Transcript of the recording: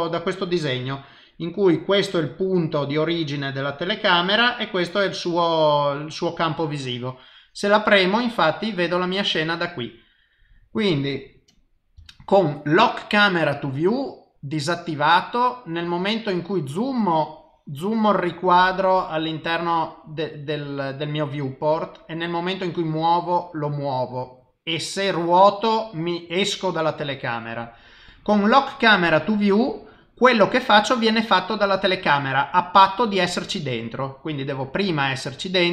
disegno, in cui questo è il punto di origine della telecamera e questo è il suo campo visivo. Se la premo, infatti, vedo la mia scena da qui. Quindi con Lock Camera to View disattivato, nel momento in cui zoomo il riquadro all'interno del mio viewport, e nel momento in cui lo muovo, e se ruoto mi esco dalla telecamera. Con Lock Camera to View quello che faccio viene fatto dalla telecamera a patto di esserci dentro, quindi devo prima esserci dentro